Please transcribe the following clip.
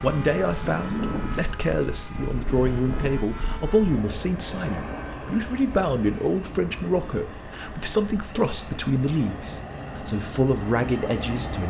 One day I found, left carelessly on the drawing room table, a volume of Saint Simon, beautifully bound in old French morocco, with something thrust between the leaves, so full of ragged edges to